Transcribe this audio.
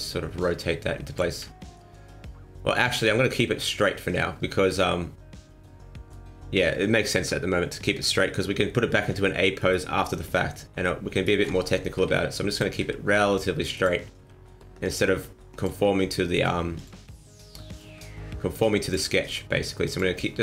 sort of rotate that into place. Well, actually, I'm going to keep it straight for now because, yeah, it makes sense at the moment to keep it straight because we can put it back into an A pose after the fact and we can be a bit more technical about it. So I'm just going to keep it relatively straight instead of conforming to the sketch, basically. So I'm going to